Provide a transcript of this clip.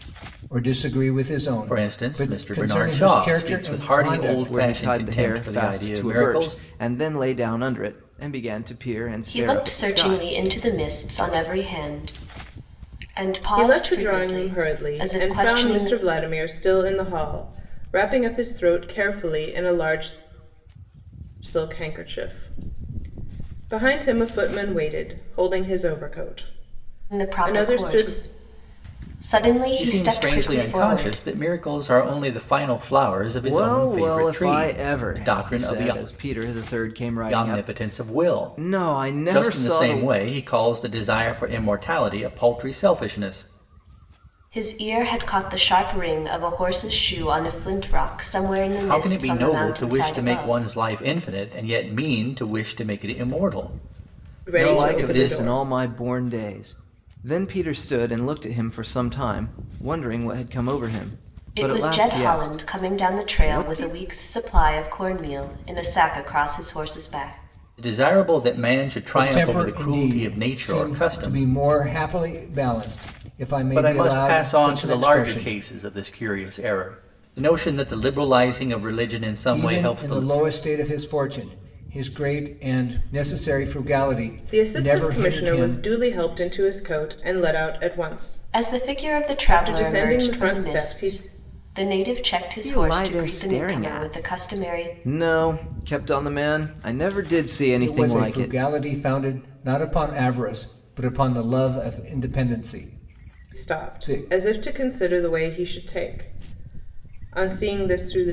or disagree with his own. For instance, Mr. Bernard Shaw speaks with hearty old-fashioned contempt for the idea of miracles, and then lay down under it, and began to peer and stare. He looked searchingly into the mists on every hand, and paused. He left the drawing room hurriedly, and found Mr. Vladimir still in the hall, wrapping up his throat carefully in a large silk handkerchief. Behind him a footman waited, holding his overcoat. In the proper course. Suddenly he stepped strangely unconscious that miracles are only the final flowers of his own favorite tree. Well, if I ever, the doctrine of the as Peter III came riding up. The omnipotence of will. No, I never saw. Just in the same way, he calls the desire for immortality a paltry selfishness. His ear had caught the sharp ring of a horse's shoe on a flint rock somewhere in the mists on the mountainside above. How can it be noble to wish to make one's life infinite, and yet mean to wish to make it immortal? No like of this in all my born days. Then Peter stood and looked at him for some time, wondering what had come over him. It was Jed Holland coming down the trail with a week's supply of cornmeal in a sack across his horse's back. It is desirable that man should triumph over the cruelty of nature or custom. To be more happily balanced, if I may. But I must pass on to the larger cases of this curious error. The notion that the liberalizing of religion in some way helps the lowest state of his fortune. His great and necessary frugality. The assistant commissioner was duly helped into his coat and let out at once. As the figure of the traveler emerged from the mists, the native checked his horse to greet the newcomer with the customary... No, kept on the man. I never did see anything like it. It was a frugality founded not upon avarice, but upon the love of independency. He stopped, as if to consider the way he should take. On seeing this through the